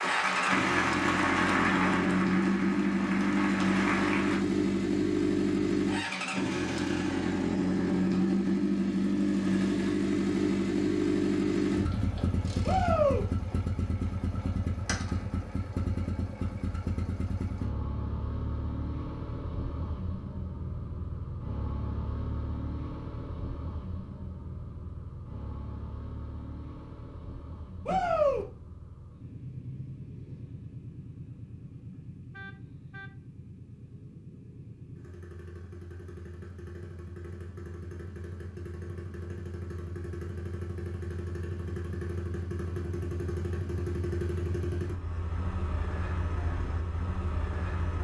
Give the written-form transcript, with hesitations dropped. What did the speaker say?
(no speech)